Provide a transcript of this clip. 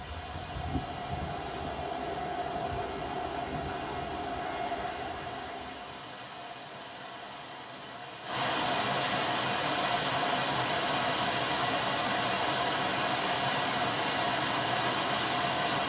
(no speech)